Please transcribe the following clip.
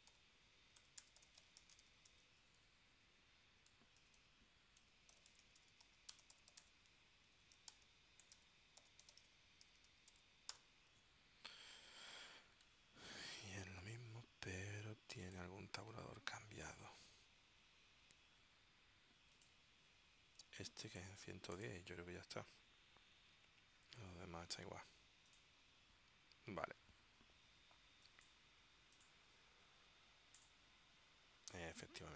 Y es lo mismo, pero tiene algún tabulador cambiado. Este que es en 110, yo creo que ya está. Lo demás está igual. Vale. Efectivamente.